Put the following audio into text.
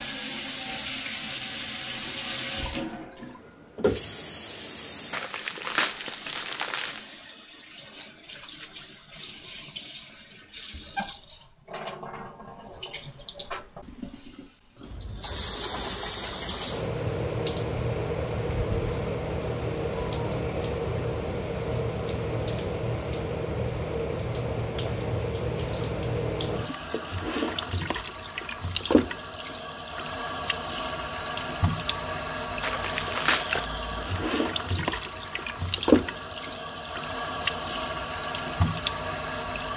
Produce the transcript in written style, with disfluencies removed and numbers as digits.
(no speech)